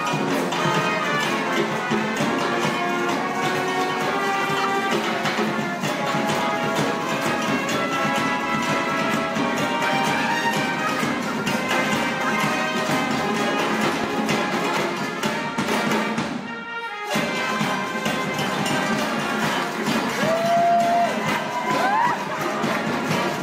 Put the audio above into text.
(no speech)